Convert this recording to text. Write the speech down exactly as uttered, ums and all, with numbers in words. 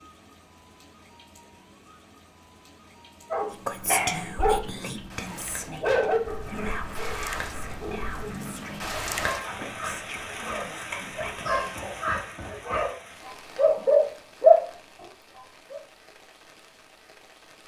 Could stew it leaped and snaked throughout the house and down the street,